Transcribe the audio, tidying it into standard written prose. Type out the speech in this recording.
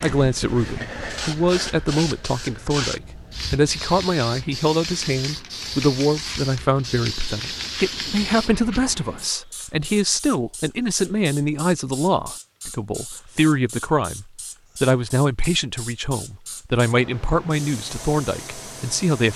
I glanced at Reuben, who was at the moment talking to Thorndyke, and as he caught my eye, he held out his hand with a warmth that I found very pathetic. It may happen to the best of us, and he is still an innocent man in the eyes of the law. Theory of the crime. That I was now impatient to reach home, that I might impart my news to Thorndyke, and see how they